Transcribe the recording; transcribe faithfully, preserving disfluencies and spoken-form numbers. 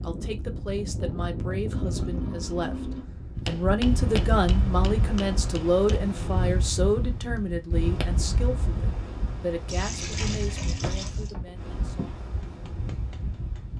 I'll take the place that my brave husband has left." And running to the gun, Molly commenced to load and fire so determinedly and skillfully that a gasp of amazement ran through the men and saw.